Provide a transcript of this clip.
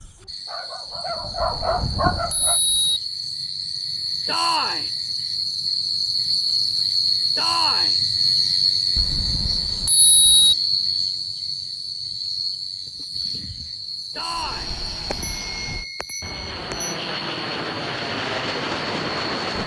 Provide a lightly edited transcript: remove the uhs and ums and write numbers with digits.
Die! Die! Die!